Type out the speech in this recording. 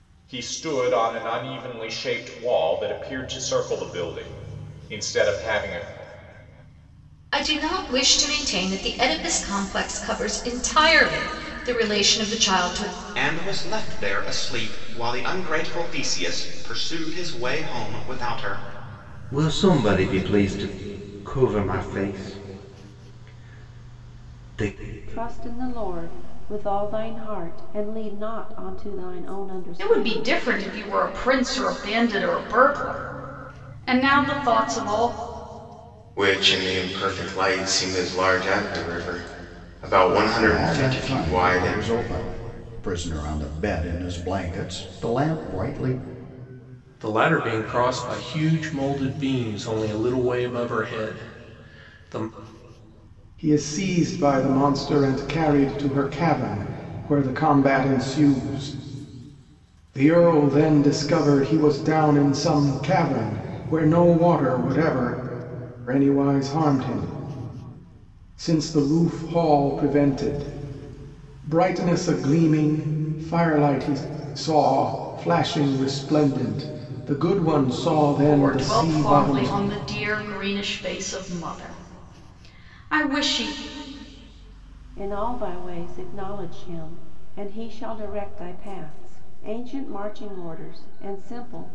He stood on an unevenly shaped wall that appeared to circle the building, instead of having a... I do not wish to maintain that the Oedipus complex covers entirely the relation of the child to... and was left there asleep while the ungrateful Theseus pursued his way home without her. Will somebody be pleased to cover my face? Trust in the Lord with all thine heart, and lean not unto thine own understanding. It would be different if you were a prince or a bandit or a burglar. And now the thoughts of all... which in the imperfect light seemed as large as the river, about 150 feet wide. The doors open. Prisoner on the bed in his blankets, the lamp brightly... the latter being crossed by huge molded beams only a little way above her head. He is seized by the monster and carried to her cavern, where the combat ensues. The Earl then discovered he was down in some cavern, where no water would ever anywise harmed him, since the roof hall prevented. Brightness a gleaming, firelight he saw, flashing resplendent. The good one saw then the sea fondly on the dear greenish face of mother. I wish she... In all thy ways acknowledge him, and he shall direct thy paths. Ancient marching orders, and simple